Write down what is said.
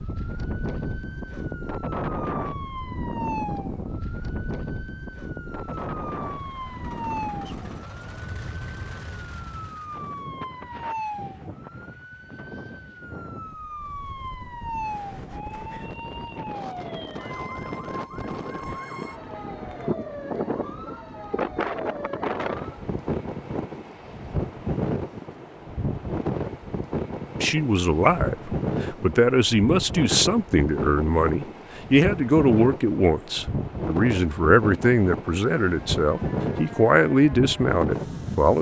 She was alive, but that is, he must do something to earn money. He had to go to work at once. The reason for everything that presented itself, he quietly dismounted, followed